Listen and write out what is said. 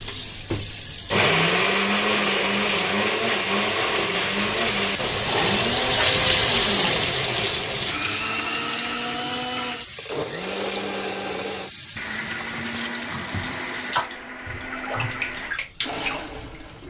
(no speech)